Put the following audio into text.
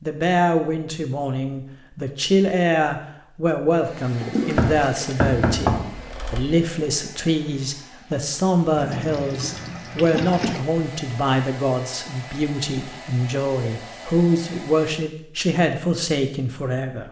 The bare wintry morning, the chill air were welcome in their severity. The leafless trees, the sombre hills, were not haunted by the gods of beauty and joy, whose worship she had forsaken forever.